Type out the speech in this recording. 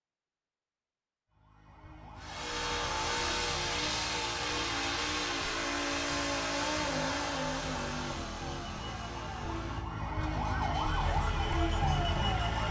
(no speech)